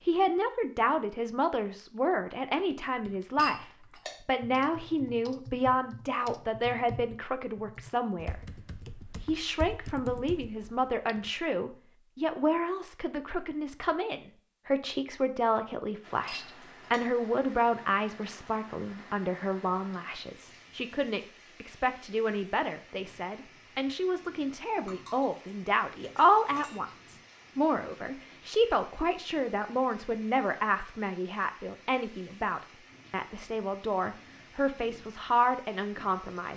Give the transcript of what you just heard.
He had never doubted his mother's word at any time in his life, but now he knew beyond doubt that there had been crooked work somewhere. He shrank from believing his mother untrue, yet where else could the crookedness come in? Her cheeks were delicately flushed, and her wood brown eyes were sparkling under her long lashes. She couldn't expect to do any better, they said, and she was looking terribly old and dowdy all at once. Moreover, she felt quite sure that Lawrence would never ask Maggie Hatfield anything about it. At the stable door her face was hard and uncompromising.